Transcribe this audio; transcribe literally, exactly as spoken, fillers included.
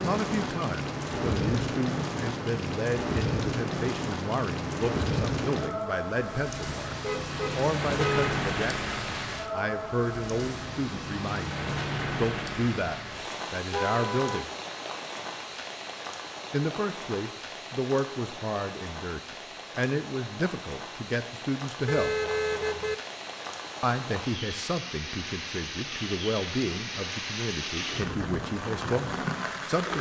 Not a few times, when a new student has been led into the temptation of marring books of some building by lead pencil marks, or by the touch of a jacket, I have heard an old student remind me, "Don't do that. That is our building." In the first place, the work was hard and dirty, and it was difficult to get the students to help. I find that he has something to contribute to the well-being of the community into which he has spoken, something